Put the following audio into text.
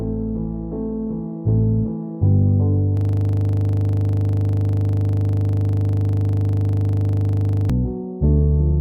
(no speech)